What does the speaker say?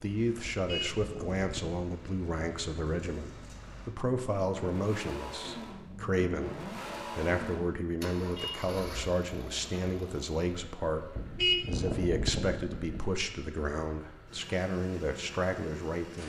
The youth shot a swift glance along the blue ranks of the regiment. The profiles were motionless, craven, and afterward he remembered that the color sergeant was standing with his legs apart, as if he expected to be pushed to the ground, scattering the stragglers right then